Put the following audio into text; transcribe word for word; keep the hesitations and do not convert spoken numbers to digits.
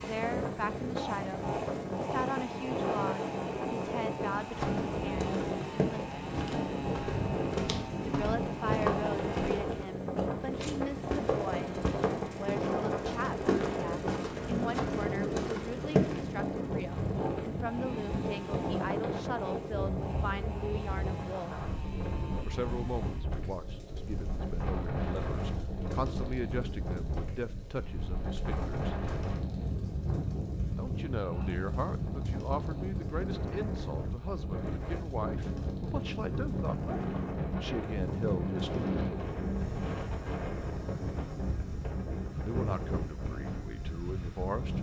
There, back in the shadow, he sat on a huge log, his head bowed between his hands, and listened. The girl at the fire rose and greeted him, but he missed the boy. "Where's the little chap?" he asked. In one corner was a rudely constructed reel, and from the loom dangled the idle shuttle filled with fine blue yarn of wool. For several moments we watched as Gibbons bent over his levers, constantly adjusting them with deft touches of his fingers. "Don't you know, dear heart, that you offered me the greatest insult a husband could give a wife? What shall I do, Thought?" She again held his finger. "We will not come to grief, we two, in the forest.